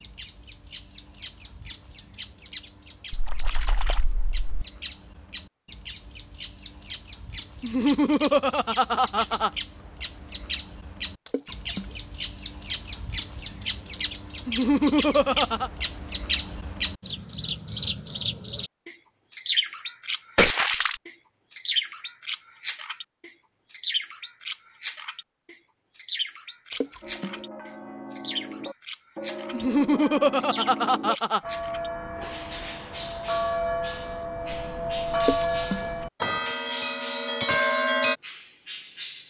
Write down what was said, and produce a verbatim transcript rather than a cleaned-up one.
(no speech)